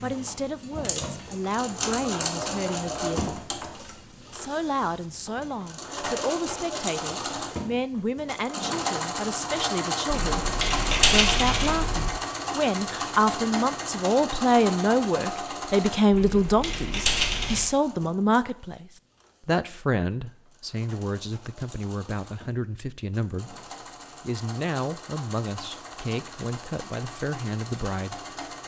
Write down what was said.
But instead of words, a loud braying was heard in the theatre. So loud and so long that all the spectators, men, women and children, but especially the children, burst out laughing, when, after months of all play and no work, they became little donkeys, he sold them on the marketplace. That friend, saying the words as if the company were about 150 in number, is now among us. Cake, when cut by the fair hand of the bride,